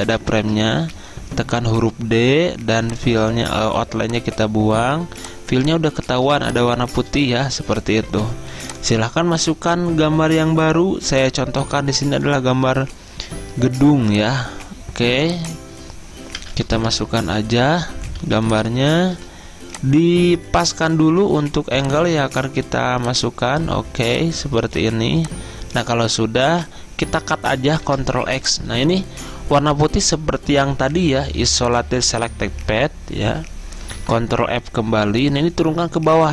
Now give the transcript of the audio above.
ada frame-nya, tekan huruf D dan filenya outline-nya kita buang. Filenya udah ketahuan ada warna putih ya, seperti itu. Silahkan masukkan gambar yang baru. Saya contohkan di sini adalah gambar gedung ya. Oke, kita masukkan aja gambarnya, dipaskan dulu untuk angle yang akan kita masukkan. Oke, seperti ini. Nah, kalau sudah, kita cut aja Ctrl X. Nah, ini warna putih seperti yang tadi ya, isolated selected path ya. Ctrl F kembali. Nah, ini turunkan ke bawah